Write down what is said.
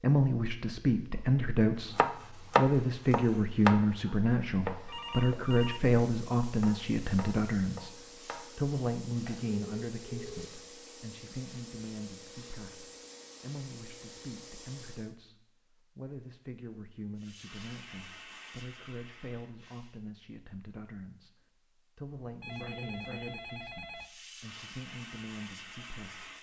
Emily wished to speak, to end her doubts whether this figure were human or supernatural, but her courage failed as often as she attempted utterance, till the light moved again under the casement, and she faintly demanded to be passed. Emily wished to speak, to end her doubts whether this figure were human or supernatural, but her courage failed as often as she attempted utterance, till the light moved again under the casement, and she faintly demanded to be passed.